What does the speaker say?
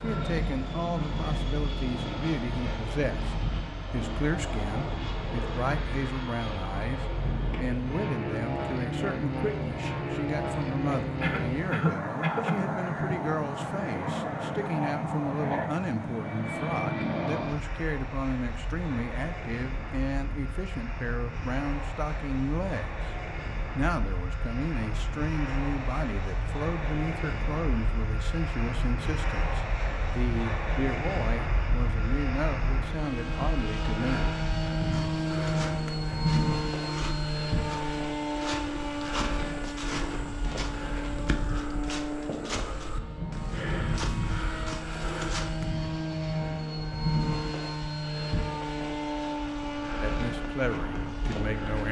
He had taken all the possibilities of beauty he possessed, his clear skin, his bright hazel brown eyes, and wedded them to a certain quickness she got from her mother. A year ago, she had been a pretty girl's face, sticking out from a little unimportant frock that was carried upon an extremely active and efficient pair of brown stocking legs. Now there was coming a strange new body that flowed beneath her clothes with a sensuous insistence. The "dear boy" was a new note that sounded oddly to them. That Miss Clevery could make no